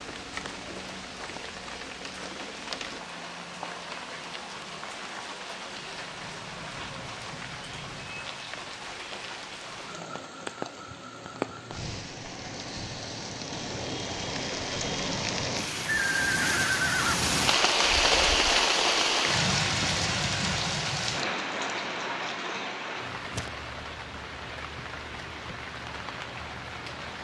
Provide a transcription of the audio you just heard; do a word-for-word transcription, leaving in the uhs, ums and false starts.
(no speech)